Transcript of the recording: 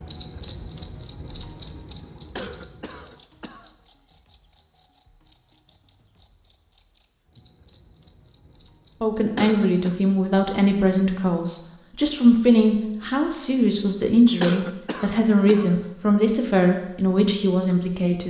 Spoken angrily to him without any present cause, just from feeling how serious was the injury that had arisen from this affair in which he was implicated.